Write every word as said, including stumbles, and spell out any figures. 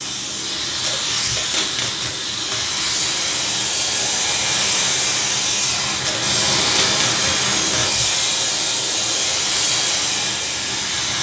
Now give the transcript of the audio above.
(no speech)